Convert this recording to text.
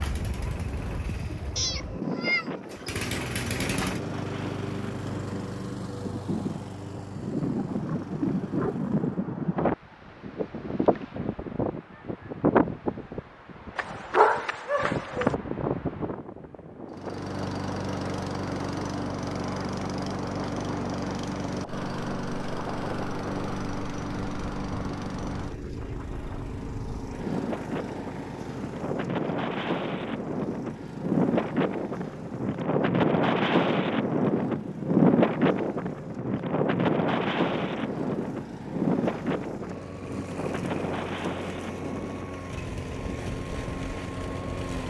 (no speech)